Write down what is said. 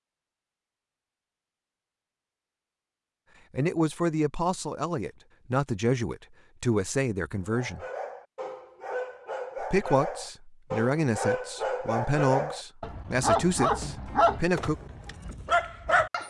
And it was for the Apostle Eliot, not the Jesuit, to essay their conversion. Pequots, Narragansetts, Wampanoags, Massachusetts, Pennacook,